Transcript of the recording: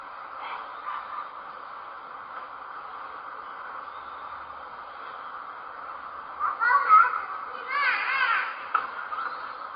(no speech)